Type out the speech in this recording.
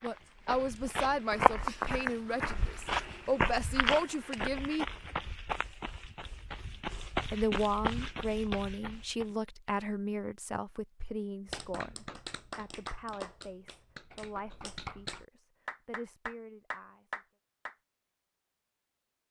But I was beside myself with pain and wretchedness. Oh, Bessie, won't you forgive me? In the wan, gray morning, she looked at her mirrored self with pitying scorn, at the pallid face, the lifeless features, the dispirited eyes.